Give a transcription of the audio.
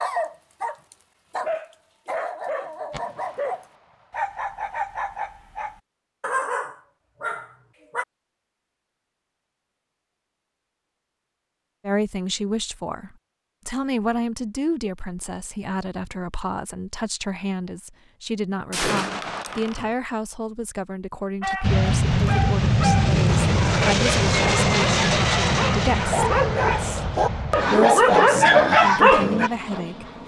Very thing she wished for. "Tell me what I am to do, dear princess," he added after a pause, and touched her hand as she did not reply. The entire household was governed according to Pierre's supposed orders, that is, by his wishes and the guests. Louis fell, and complaining of a headache,